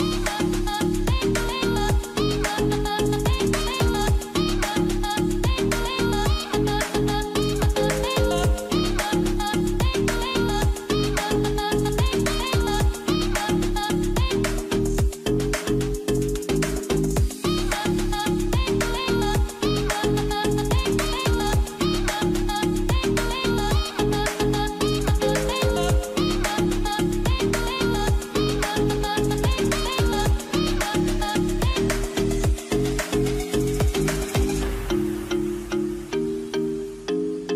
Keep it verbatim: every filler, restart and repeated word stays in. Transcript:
(no speech)